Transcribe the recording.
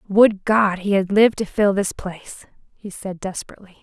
Would God he had lived to fill this place, he said desperately.